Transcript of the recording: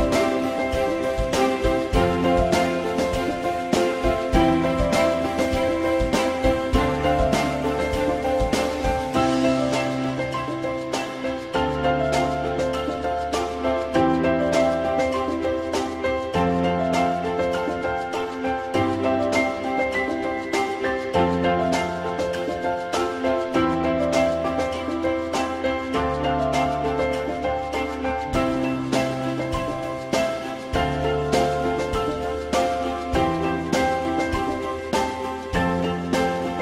(no speech)